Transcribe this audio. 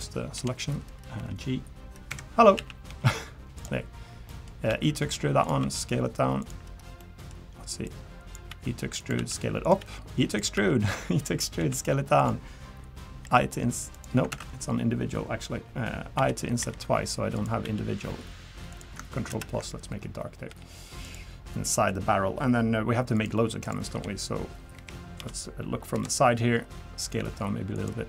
selection, G. Hello. There. E to extrude that one, scale it down. Let's see. E to extrude, scale it up. E to extrude, E to extrude, scale it down. I to nope, it's on individual actually. I to inset twice, so I don't have individual. Control plus, let's make it dark there. Inside the barrel, and then we have to make loads of cannons, don't we? So let's look from the side here, scale it down maybe a little bit.